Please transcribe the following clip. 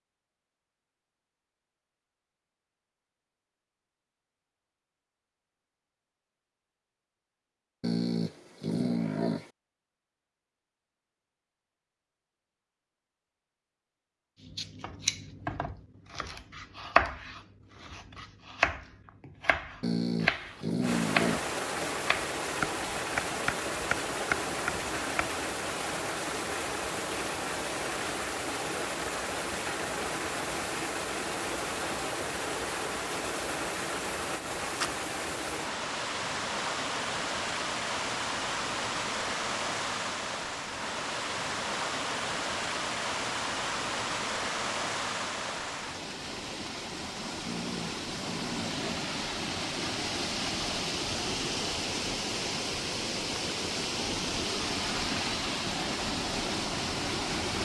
(no speech)